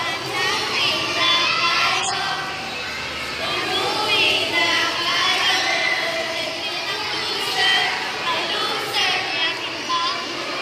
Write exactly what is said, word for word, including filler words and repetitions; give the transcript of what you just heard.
(no speech)